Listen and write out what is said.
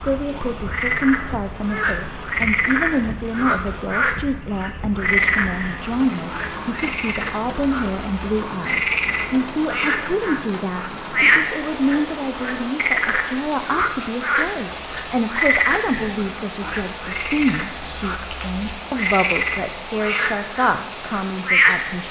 Karaoke is second star on the list, and even in the glimmer of a dull street lamp under which the man had drawn her, he could see the auburn hair and blue eyes. "You see, I couldn't do that, because it would mean that I believed that Estralla ought to be afraid. And of course I don't believe such a dreadful thing," she explained. "Bubbles that scares sharks off," commented Aunt Conchita.